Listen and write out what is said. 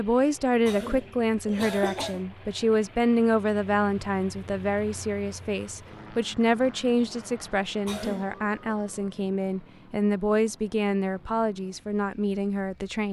The boys darted a quick glance in her direction, but she was bending over the valentines with a very serious face, which never changed its expression till her Aunt Allison came in, and the boys began their apologies for not meeting her at the train.